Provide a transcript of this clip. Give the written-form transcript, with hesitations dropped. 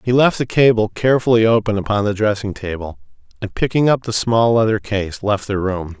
He left the cable carefully open upon the dressing table, and picking up the small leather case, left the room.